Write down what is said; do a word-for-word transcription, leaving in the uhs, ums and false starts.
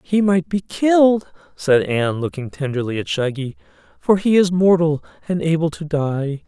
"He might be killed," said Anne, looking tenderly at Shaggy, "for he is mortal and able to die."